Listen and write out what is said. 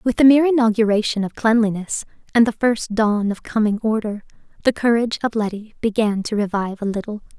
With the mere inauguration of cleanliness and the first dawn of coming order, the courage of Letty began to revive a little.